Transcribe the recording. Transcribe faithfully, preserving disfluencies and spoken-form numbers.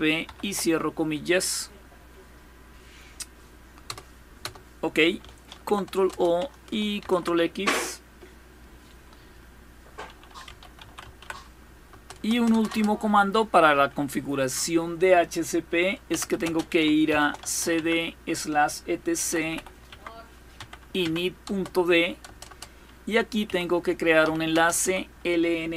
P y cierro comillas. Ok, control O y control X. Y un último comando para la configuración de H C P es que tengo que ir a cd slash etc init punto d y aquí tengo que crear un enlace ln